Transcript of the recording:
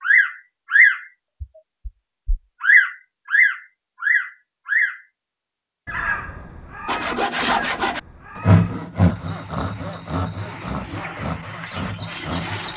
(no speech)